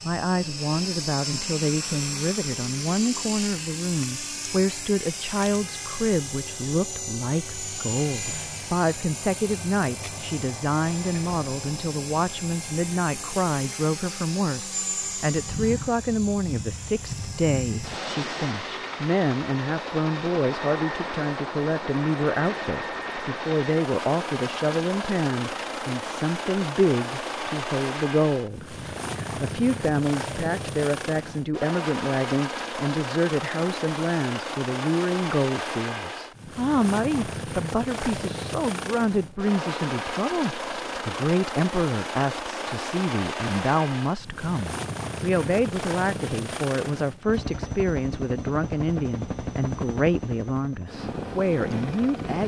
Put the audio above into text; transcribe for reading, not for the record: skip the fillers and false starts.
My eyes wandered about until they became riveted on one corner of the room, where stood a child's crib which looked like gold. 5 consecutive nights she designed and modeled until the watchman's midnight cry drove her from work, and at 3 o'clock in the morning of the 6th day she finished. Men and half-grown boys hardly took time to collect a meager outfit before they were off with a shovel in hand and something big to hold the gold. A few families packed their effects into emigrant wagons and deserted house and lands for the luring gold fields. Ah, Marie, the butter piece is so grand it brings us into trouble. The great emperor asks to see thee, and thou must come. We obeyed with alacrity, for it was our first experience with a drunken Indian, and greatly alarmed us. Where in mute agony